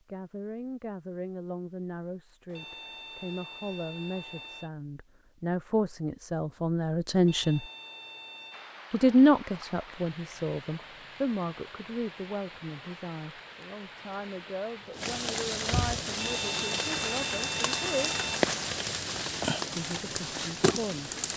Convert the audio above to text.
Gathering, gathering along the narrow street came a hollow, measured sound, now forcing itself on their attention. He did not get up when he saw them, though Margaret could read the welcome in his eye. "A long time ago, but when we were alive and little people, lovers, we did," in his accustomed tone.